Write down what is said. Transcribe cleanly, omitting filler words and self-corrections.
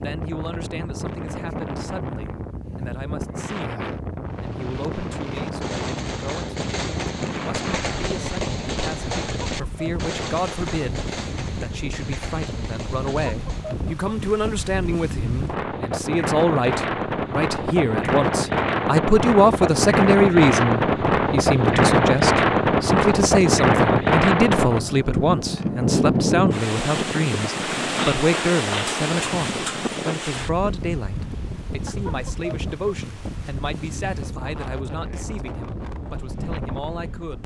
Then he will understand that something has happened suddenly, and that I must see him, and he will open to me so that it can go into me. It must not be a sudden capacity, for fear which God forbid, that she should be frightened and run away. You come to an understanding with him, and see it's all right here at once. I put you off with a secondary reason, he seemed to suggest, simply to say something, and he did fall asleep at once, and slept soundly without dreams, but waked early at 7 o'clock, when it was broad daylight. It seemed my slavish devotion, and might be satisfied that I was not deceiving him, but was telling him all I could.